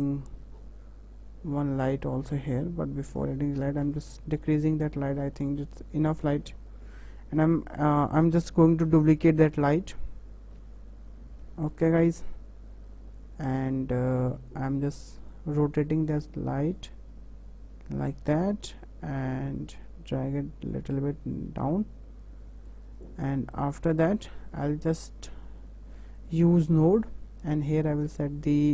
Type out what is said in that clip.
one light also here, but before adding light I'm just decreasing that light. I think it's enough light, and I'm just going to duplicate that light. Okay guys, and I'm just rotating this light like that and drag it a little bit down, and after that I'll just use node, and here I will set the